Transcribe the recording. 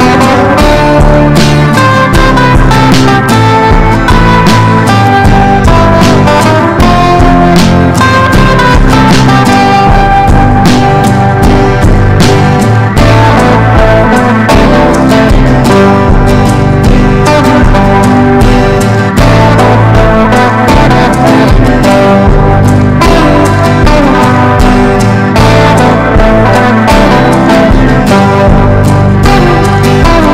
(no speech)